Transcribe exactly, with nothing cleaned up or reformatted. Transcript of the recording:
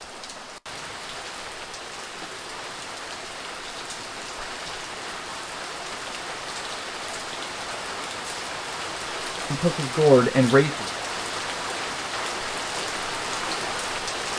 Pussy Gourd and Races.